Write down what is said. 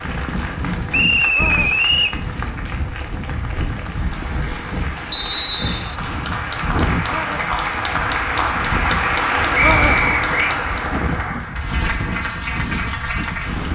(no speech)